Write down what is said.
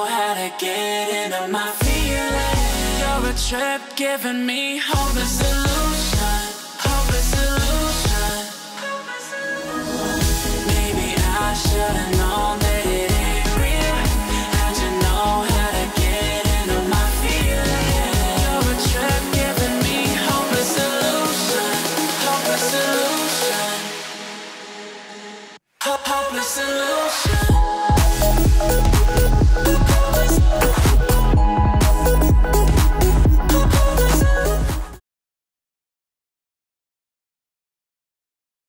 how to get into my feelings. You're a trip giving me hope and solution, hope and solution. Maybe I should've known that it ain't real. How'd you know how to get into my feelings? You're a trip giving me hope and solution, hope and solution, hope and solution.